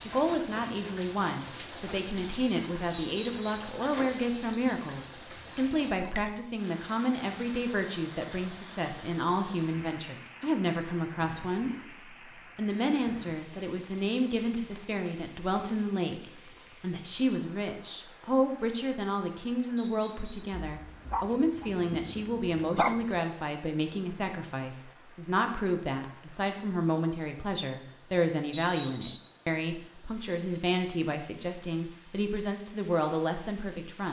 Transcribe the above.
The goal is not easily won, but they can attain it without the aid of luck or rare gifts or miracles, simply by practicing the common everyday virtues that bring success in all human venture. I have never come across one. And the men answered that it was the name given to the fairy that dwelt in the lake, and that she was rich. Oh, richer than all the kings in the world put together. A woman's feeling that she will be emotionally gratified by making a sacrifice does not prove that, aside from her momentary pleasure, there is any value in it. Fairy punctures his vanity by suggesting that he presents to the world a less than perfect front.